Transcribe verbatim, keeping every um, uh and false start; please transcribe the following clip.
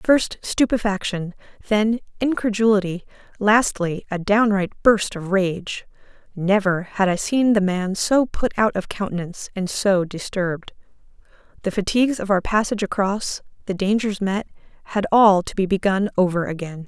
First stupefaction, then incredulity, lastly a downright burst of rage. Never had I seen the man so put out of countenance and so disturbed. The fatigues of our passage across, the dangers met, had all to be begun over again.